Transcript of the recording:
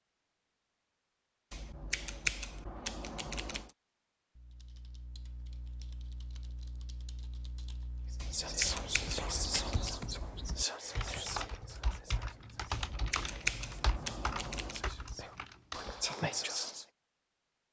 (no speech)